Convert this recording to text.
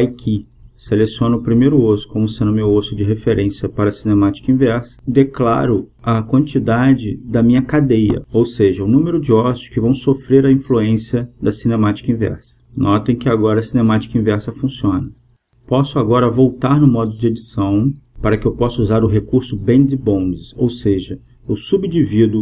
aqui, seleciono o primeiro osso como sendo meu osso de referência para a cinemática inversa, declaro a quantidade da minha cadeia, ou seja, o número de ossos que vão sofrer a influência da cinemática inversa. Notem que agora a cinemática inversa funciona. Posso agora voltar no modo de edição para que eu possa usar o recurso Bend Bounds, ou seja, eu subdivido